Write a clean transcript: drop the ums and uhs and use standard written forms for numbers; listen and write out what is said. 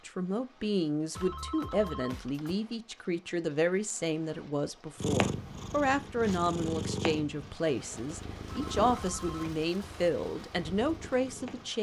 remote beings would too evidently leave each creature the very same that it was before, or after a nominal exchange of places, each office would remain filled, and no trace of a change